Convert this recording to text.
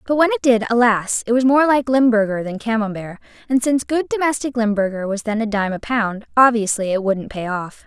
But when it did, alas, it was more like Limburger than Camembert, and since good domestic Limburger was then $0.10 a pound, obviously it wouldn't pay off.